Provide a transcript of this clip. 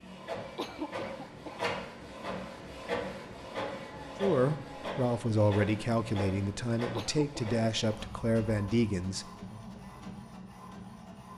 Sure, Ralph was already calculating the time it would take to dash up to Claire Van Degen's.